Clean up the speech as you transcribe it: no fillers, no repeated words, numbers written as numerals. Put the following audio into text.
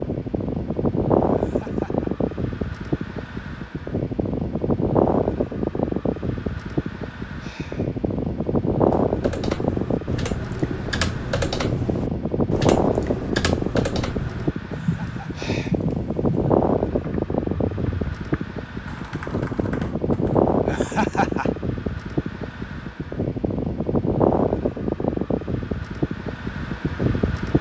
(no speech)